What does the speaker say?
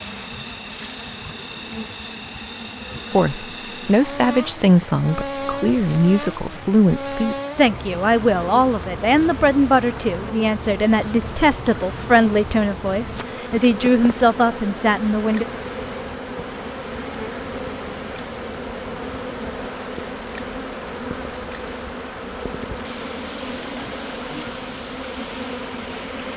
Fourth, no savage sing-song, but clear, musical, fluent speech. Thank you, I will, all of it, and the bread and butter too, he answered in that detestable, friendly tone of voice, as he drew himself up and sat in the window.